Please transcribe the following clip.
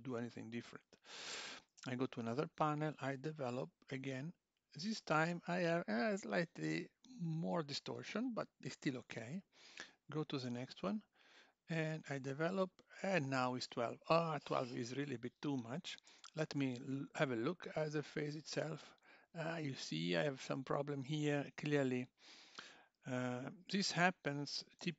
do anything different. I go to another panel, I develop again. This time I have slightly more distortion, but it's still okay. Go to the next one and I develop, and now it's 12. 12 is really a bit too much. Let me have a look at the phase itself. You see I have some problem here. Clearly, this happens